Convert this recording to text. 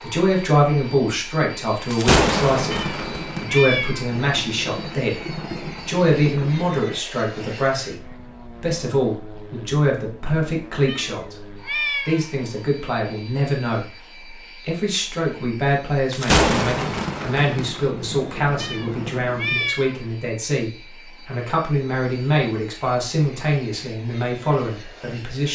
The joy of driving the ball straight after a week of slicing. The joy of putting a mashie shot dead. The joy of even a moderate stroke with a brassy. Best of all, the joy of the perfect cleek shot. These things a good player will never know. Every stroke we bad players make will make a man who spilt the salt callously will be drowned next week in the Dead Sea, and a couple who married in May would expire simultaneously in the May following, but in position